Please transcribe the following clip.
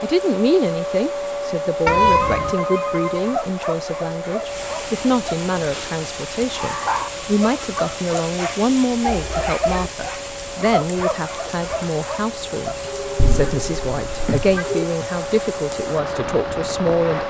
"I didn't mean anything," said the boy, reflecting good breeding in choice of language, if not in manner of transportation. "We might have gotten along with one more maid to help Martha. Then we would have had more house room," said Mrs. White, again feeling how difficult it was to talk to a small and